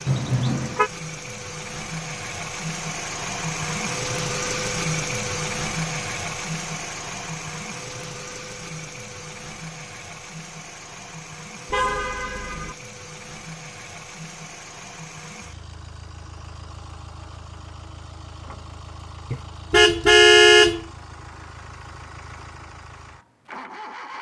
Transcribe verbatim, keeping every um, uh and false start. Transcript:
(no speech)